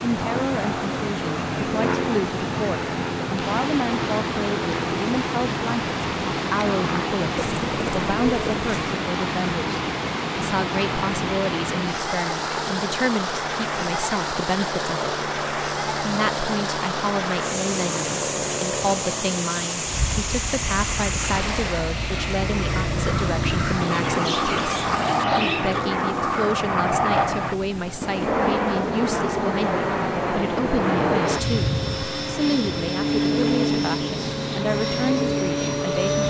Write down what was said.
In terror and confusion, the whites flew to the fort, and while the men fought bravely, the women held blankets, arrows and bullets, or bound up the hurts of their defenders. I saw great possibilities in the experiment, and determined to keep for myself the benefits of it. From that point, I followed my own ideas, and called the thing mine. We took the path by the side of the road, which led in the opposite direction from the Maximus piece. Becky, the explosion last night took away my sight, made me a useless blind man, but it opened my eyes too. He saluted me after the earliest fashion, and I returned his greeting and bade him